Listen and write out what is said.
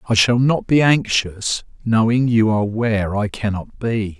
I shall not be anxious, knowing you are where I cannot be.